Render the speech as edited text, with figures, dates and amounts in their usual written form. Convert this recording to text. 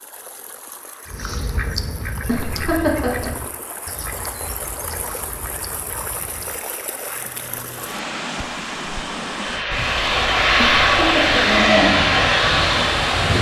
(no speech)